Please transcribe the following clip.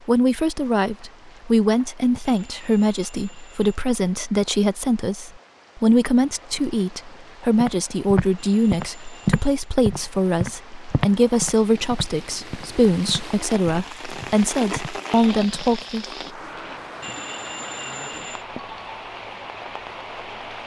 When we first arrived, we went and thanked Her Majesty for the present that she had sent us. When we commenced to eat, Her Majesty ordered the eunuchs to place plates for us and give us silver chopsticks, spoons, etc., and said, "On them talk."